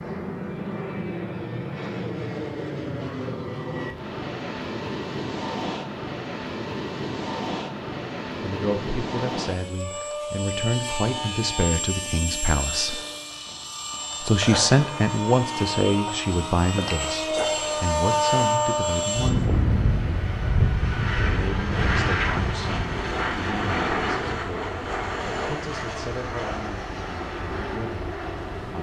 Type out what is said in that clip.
And the girl picked it up sadly and returned quite in despair to the king's palace. So she sent at once to say she would buy the horse. And what sum did the lady want for it? The maiden asked their father's son, the princess had set up her